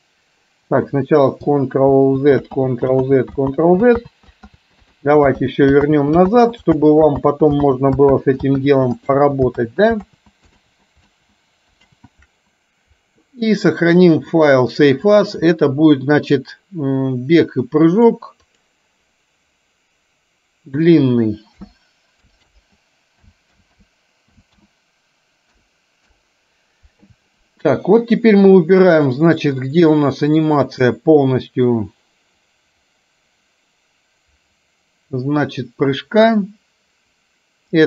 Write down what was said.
Так, сначала Ctrl-Z, Ctrl-Z, Ctrl-Z. Давайте еще вернем назад, чтобы вам потом можно было с этим делом поработать, да? И сохраним файл Save As. Это будет, значит, бег и прыжок длинный. Так, вот теперь мы выбираем, значит, где у нас анимация полностью, значит, прыжка.